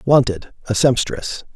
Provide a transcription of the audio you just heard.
Wanted, a sempstress.